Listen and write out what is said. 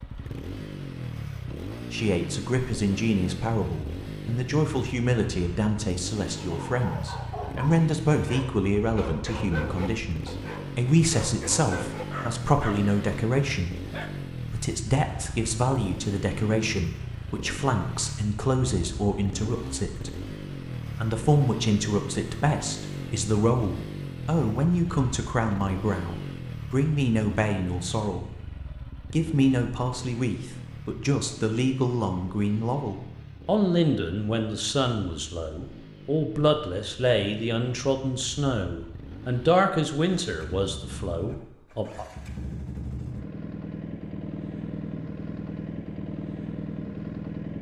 She aids Agrippa's ingenious parable in the joyful humility of Dante's celestial friends, and renders both equally irrelevant to human conditions. A recess itself has properly no decoration, but its depth gives value to the decoration which flanks, encloses, or interrupts it. And the form which interrupts it best is the roll. Oh, when you come to crown my brow, bring me no bane or sorrel. Give me no parsley wreath, but just the legal long green laurel. On Linden, when the sun was low, all bloodless lay the untrodden snow, and dark as winter was the flow of...